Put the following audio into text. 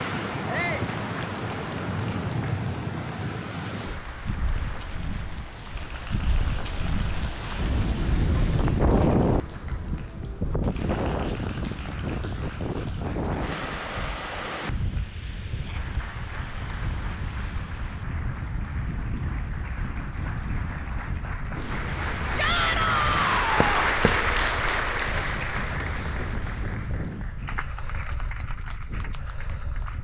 (no speech)